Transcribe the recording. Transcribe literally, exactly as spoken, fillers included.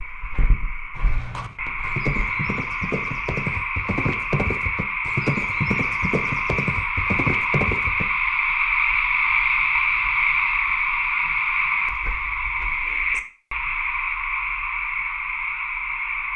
(no speech)